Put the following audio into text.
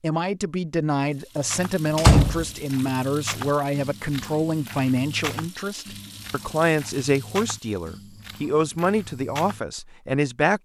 Am I to be denied a sentimental interest in matters where I have a controlling financial interest? Our client is a horse dealer. He owes money to the office and is back